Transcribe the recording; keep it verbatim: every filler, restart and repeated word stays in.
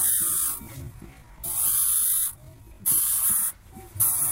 (no speech)